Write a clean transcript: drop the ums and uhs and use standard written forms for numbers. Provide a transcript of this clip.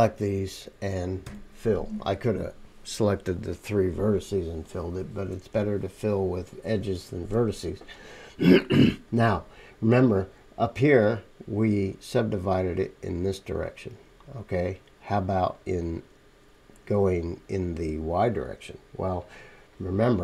select these and fill. I could have selected the 3 vertices and filled it, but it's better to fill with edges than vertices. Now, remember, up here, we subdivided it in this direction, okay? How about in going in the Y direction? Well, remember,